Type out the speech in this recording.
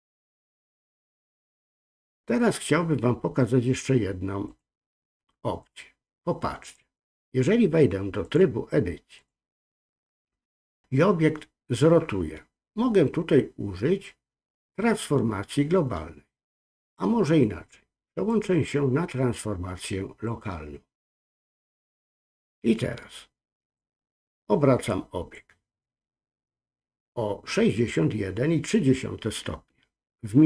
Teraz chciałbym Wam pokazać jeszcze jedną opcję. Popatrzcie. Jeżeli wejdę do trybu edycji i obiekt zrotuję, mogę tutaj użyć transformacji globalnej. A może inaczej. Przełączę się na transformację lokalną. I teraz obracam obiekt o 61,3 stopnia.